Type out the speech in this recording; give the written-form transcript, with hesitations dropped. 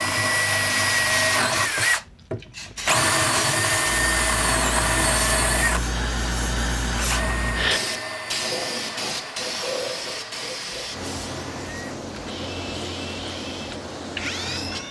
(no speech)